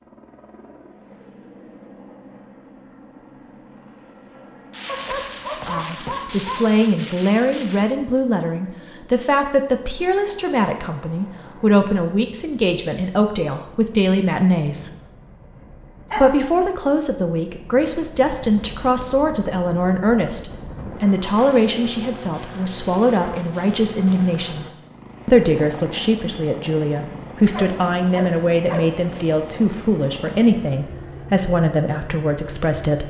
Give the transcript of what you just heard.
displaying in glaring red and blue lettering the fact that the Peerless Dramatic Company would open a week's engagement in Oakdale with daily matinees. But before the close of the week, Grace was destined to cross swords with Eleanor in earnest, and the toleration she had felt was swallowed up in righteous indignation. Other diggers looked sheepishly at Julia, who stood eyeing them in a way that made them feel too foolish for anything, as one of them afterwards expressed it.